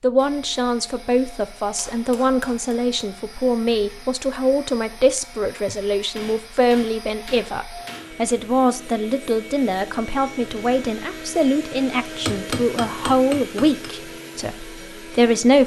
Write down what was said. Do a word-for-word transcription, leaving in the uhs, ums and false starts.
The one chance for both of us, and the one consolation for poor me, was to hold to my desperate resolution more firmly than ever. As it was, the little dinner compelled me to wait in absolute inaction through a whole week. So, there is no